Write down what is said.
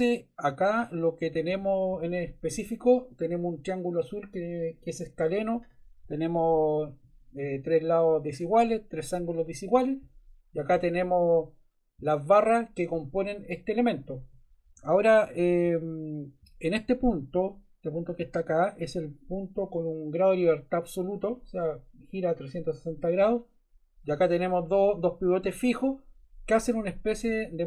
Acá lo que tenemos en específico, tenemos un triángulo azul que es escaleno, tenemos 3 lados desiguales, 3 ángulos desiguales, y acá tenemos las barras que componen este elemento. Ahora, en este punto que está acá, es el punto con un grado de libertad absoluto, o sea, gira a 360 grados, y acá tenemos dos pivotes fijos que hacen una especie de